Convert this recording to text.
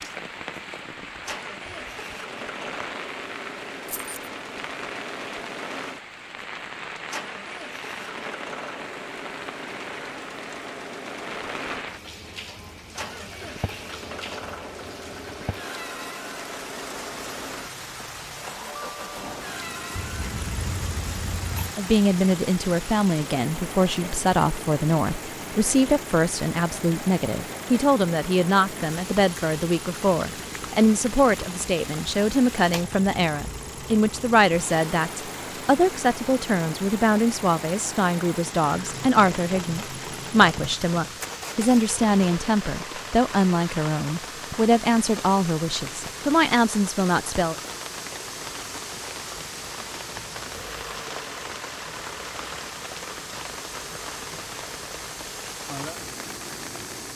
Being admitted into her family again before she set off for the north, received at first an absolute negative. He told him that he had knocked them at the Bedford the week before, and in support of the statement showed him a cutting from the Era, in which the writer said that other acceptable terms were the Bounding Suaves, Steingruber's dogs, and Arthur Hignett. Mike wished him luck. His understanding and temper, though unlike her own, would have answered all her wishes. But my absence will not spell